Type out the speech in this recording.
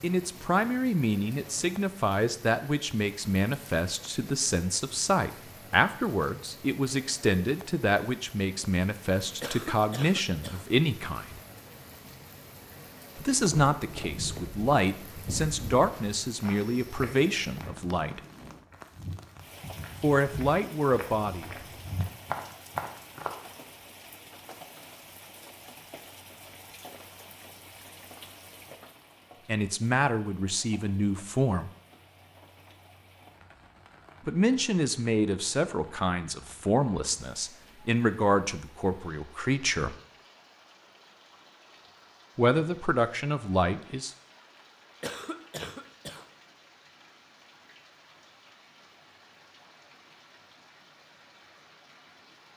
In its primary meaning, it signifies that which makes manifest to the sense of sight. Afterwards, it was extended to that which makes manifest to cognition of any kind. This is not the case with light, since darkness is merely a privation of light. For if light were a body, and its matter would receive a new form. But mention is made of several kinds of formlessness in regard to the corporeal creature. Whether the production of light is